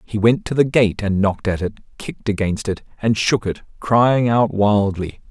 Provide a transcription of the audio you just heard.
He went to the gate and knocked at it, kicked against it, and shook it, crying out wildly,